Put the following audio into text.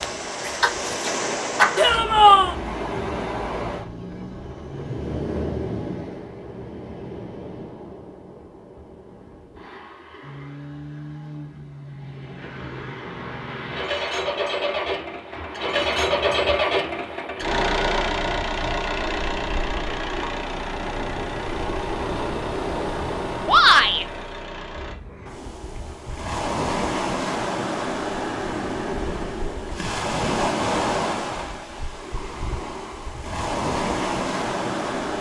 (no speech)